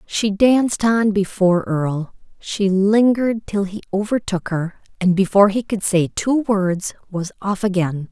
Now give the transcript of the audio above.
She danced on before Earl. She lingered till he overtook her, and before he could say 2 words, was off again.